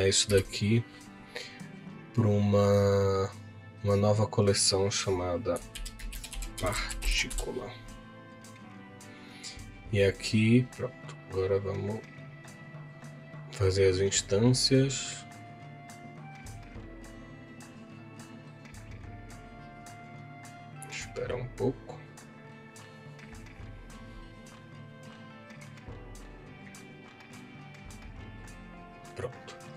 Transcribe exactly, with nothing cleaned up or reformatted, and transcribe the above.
isso daqui para uma, uma nova coleção chamada Partícula. E aqui, pronto, agora vamos fazer as instâncias. Esperar um pouco. Pronto.